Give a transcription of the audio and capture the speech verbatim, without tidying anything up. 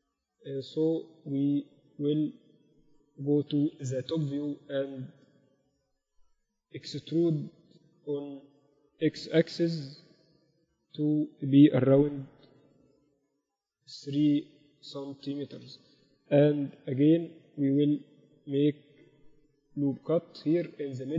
Uh, so we will go to the top view and extrude on x-axis to be around three centimeters, and again we will make loop cut here in the middle.